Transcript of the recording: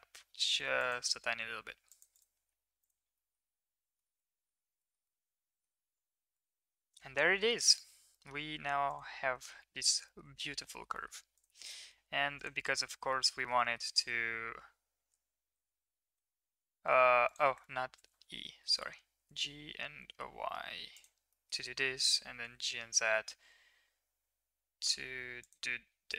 just a tiny little bit. And there it is. We now have this beautiful curve. And because of course we want it to oh, not E, sorry, G and a Y to do this, and then G and Z to do